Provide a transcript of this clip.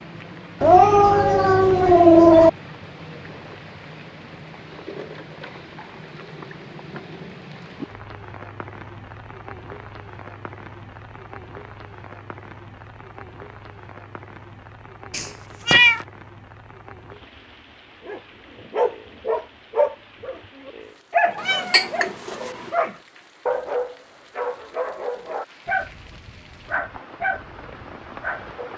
(no speech)